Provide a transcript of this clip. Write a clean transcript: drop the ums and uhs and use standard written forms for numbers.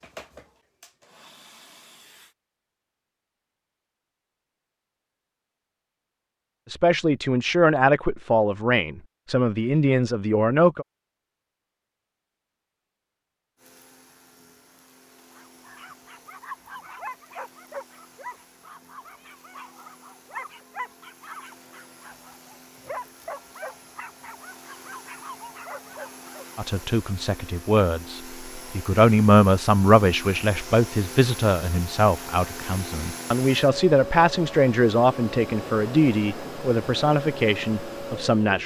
Especially to ensure an adequate fall of rain. Some of the Indians of the Orinoco uttered 2 consecutive words. He could only murmur some rubbish which left both his visitor and himself out of countenance. And we shall see that a passing stranger is often taken for a deity or the personification of some natural